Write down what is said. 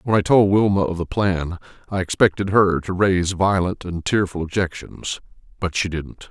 When I told Wilma of the plan, I expected her to raise violent and tearful objections, but she didn't.